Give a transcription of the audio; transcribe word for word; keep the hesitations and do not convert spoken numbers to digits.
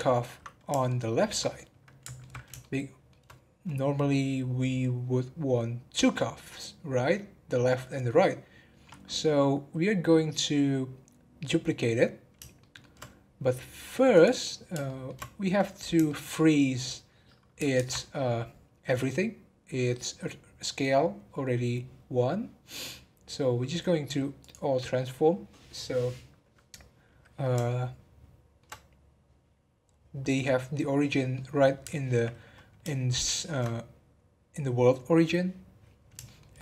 cuff on the left side. We, normally we would want two cuffs, right? The left and the right. So we are going to duplicate it. But first, uh, we have to freeze its uh, everything. Its scale already one. So we're just going to all transform. So uh, they have the origin right in the in uh, in the world origin.